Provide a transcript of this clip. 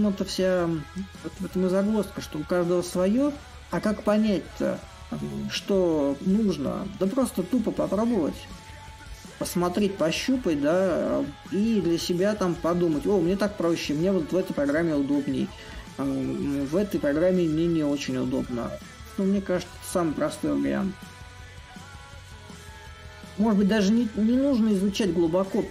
это вся в этом и загвоздка, что у каждого свое, а как понять-то, что нужно? Да просто тупо попробовать, посмотреть, пощупать, да, и для себя там подумать, мне так проще, мне вот в этой программе удобней, в этой программе мне не очень удобно. Мне кажется, это самый простой вариант. Может быть, даже не нужно изучать глубоко